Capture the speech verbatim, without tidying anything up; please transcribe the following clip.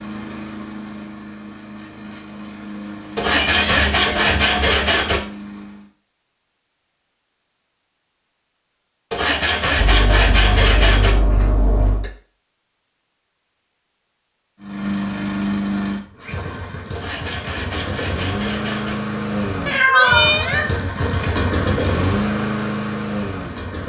(no speech)